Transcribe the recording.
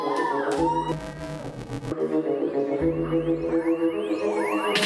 (no speech)